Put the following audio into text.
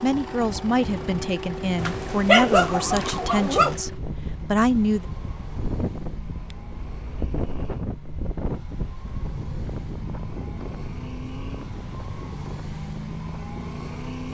Many girls might have been taken in, for never were such attentions, but I knew